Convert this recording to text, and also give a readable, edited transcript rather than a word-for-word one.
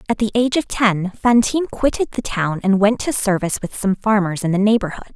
At the age of 10, Fantine quitted the town and went to service with some farmers in the neighborhood.